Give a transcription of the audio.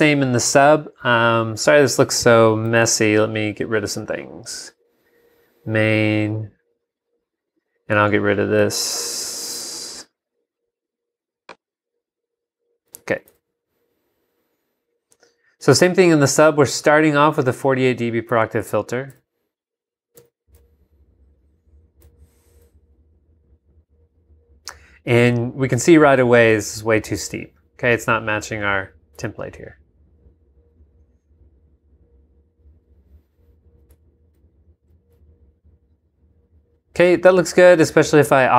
Same in the sub. Sorry this looks so messy. Let me get rid of some things. Main. And I'll get rid of this. Okay. So same thing in the sub. We're starting off with a 48 dB per octave filter. And we can see right away this is way too steep. Okay, it's not matching our template here. Okay, that looks good, especially if I